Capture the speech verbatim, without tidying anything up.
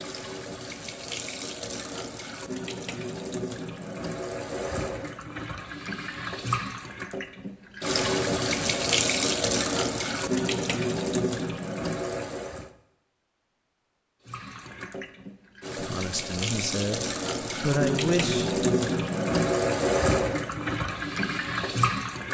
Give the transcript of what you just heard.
Honeston, he said, but I wish...